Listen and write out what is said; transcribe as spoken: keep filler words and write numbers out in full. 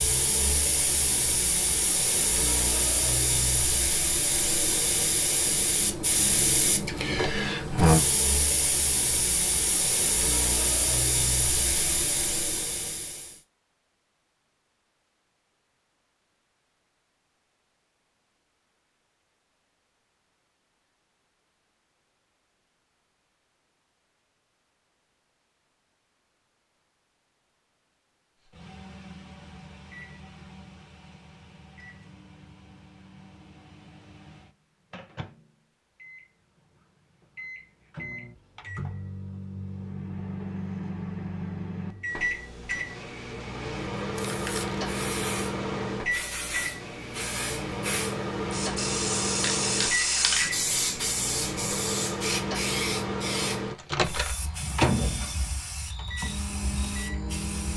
(no speech)